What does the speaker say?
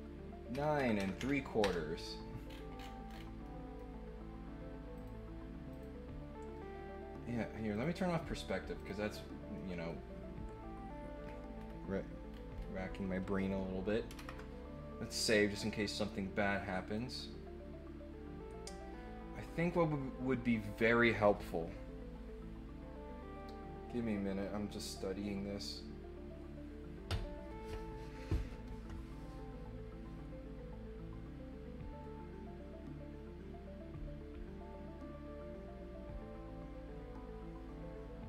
9 3/4. 9 3/4. Yeah, here, let me turn off perspective, because that's, you know, racking my brain a little bit. Let's save just in case something bad happens. I think what would be very helpful. Give me a minute, I'm just studying this.